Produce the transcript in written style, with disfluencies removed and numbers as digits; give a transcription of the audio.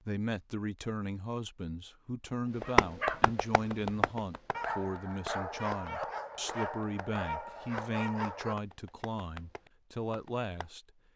They met the returning husbands, who turned about and joined in the hunt for the missing child. Slippery bank he vainly tried to climb, till at last